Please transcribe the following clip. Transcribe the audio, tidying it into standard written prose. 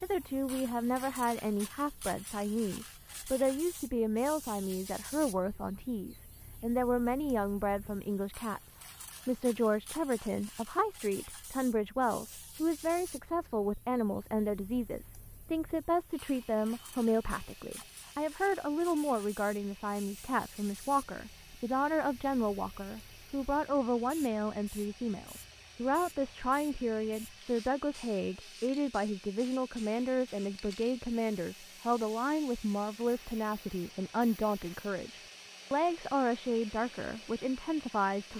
Hitherto we have never had any half-bred Siamese, but there used to be a male Siamese at Herworth on Tees, and there were many young bred from English cats. Mr. George Treverton of High Street, Tunbridge Wells, who is very successful with animals and their diseases, thinks it best to treat them homeopathically. I have heard a little more regarding the Siamese cats from Miss Walker, the daughter of General Walker, who brought over 1 male and 3 females. Throughout this trying period, Sir Douglas Haig, aided by his divisional commanders and his brigade commanders, held a line with marvelous tenacity and undaunted courage. Legs are a shade darker, which intensifies to